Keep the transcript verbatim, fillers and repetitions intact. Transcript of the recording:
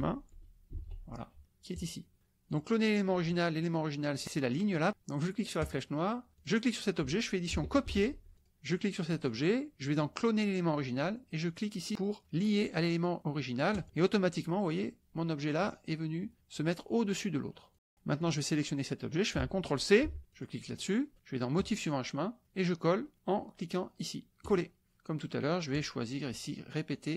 Hein, voilà, qui est ici. Donc cloner l'élément original, l'élément original, c'est la ligne là. Donc je clique sur la flèche noire, je clique sur cet objet, je fais édition copier, je clique sur cet objet, je vais dans cloner l'élément original, et je clique ici pour lier à l'élément original, et automatiquement, vous voyez, mon objet là est venu se mettre au-dessus de l'autre. Maintenant je vais sélectionner cet objet, je fais un contrôle C, je clique là-dessus, je vais dans motif suivant un chemin, et je colle en cliquant ici, coller. Comme tout à l'heure, je vais choisir ici, répéter